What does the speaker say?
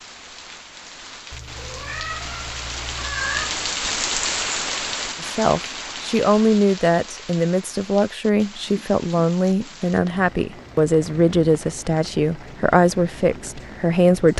She only knew that, in the midst of luxury, she felt lonely and unhappy. Was as rigid as a statue. Her eyes were fixed. Her hands were